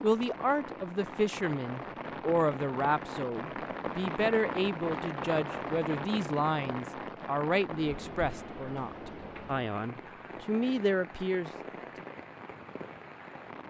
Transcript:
Will the art of the fisherman or of the rhapsode be better able to judge whether these lines are rightly expressed or not? ION: To me there appears